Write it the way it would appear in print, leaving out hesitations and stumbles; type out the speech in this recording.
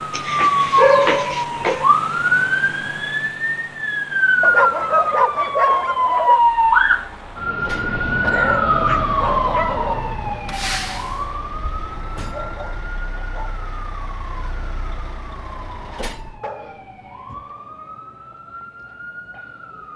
(no speech)